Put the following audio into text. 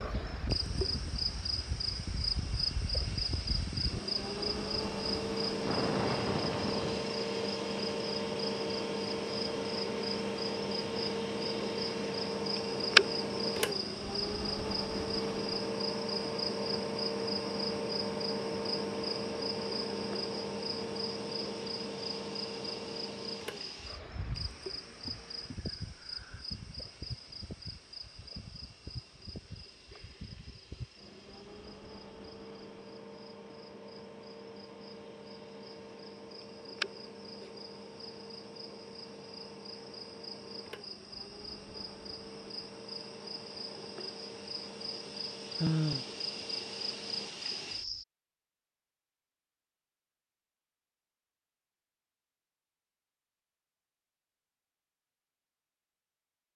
(no speech)